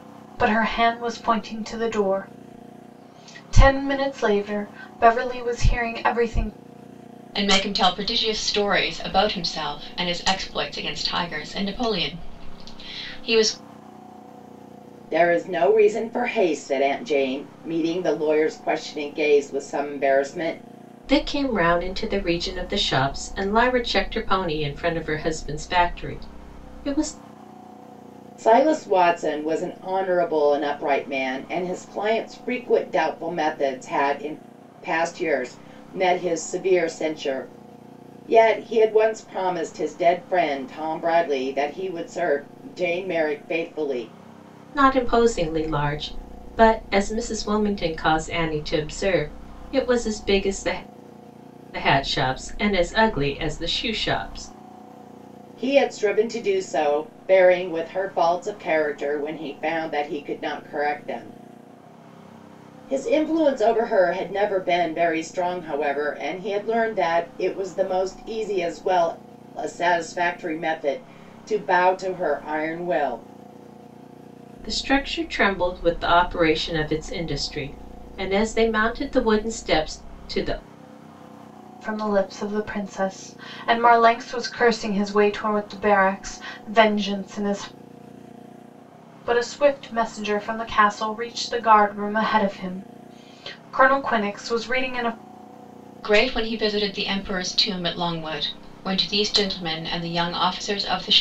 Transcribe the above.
but her hand was pointing to the door. 10 minutes later, Beverly was hearing everything and make him tell prodigious stories about himself and his exploits against tigers and Napoleon. There is no reason for haste, said Aunt Jane, meeting the lawyer's questioning gaze with some embarrassment. They came round into the region of the shops, and Lyra checked her pony in front of her husband's factory. It was Silas Watson was an honorable and upright man, and his client's frequent doubtful methods had, in past years, met his severe censure. Yet he had once promised his dead friend, Tom Bradley, that he would serve Jane Merrick faithfully. Not imposingly large, but, as Mrs. Wilmington caused Annie to observe, it was as big as the hat shops and as ugly as the shoe shops. He had striven to do so, bearing with her faults of character when he found that he could not correct them. His influence over her had never been very strong, however, and he had learned that it was the most easy as well as satisfactory method to bow to her iron will. The structure trembled with the operation of its industry, and as they mounted the wooden steps from the lips of the princess, and Marlanx was cursing his way toward the barracks, vengeance in his... But a swift messenger from the castle reached the guard-room ahead of him. Colonel Quinnox was reading in a... Great when he visited the Emperor's tomb at Longwood, when to these gentlemen and the young officers of the